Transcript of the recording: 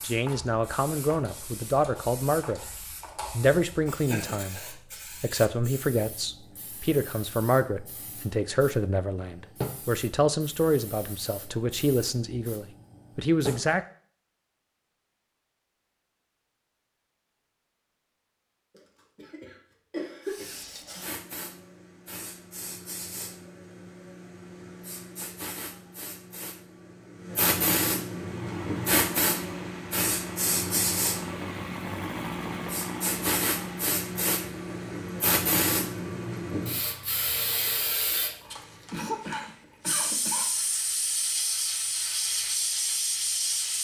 Jane is now a common grown-up with a daughter called Margaret. And every spring cleaning time, except when he forgets, Peter comes for Margaret and takes her to the Neverland, where she tells him stories about himself to which he listens eagerly. But he was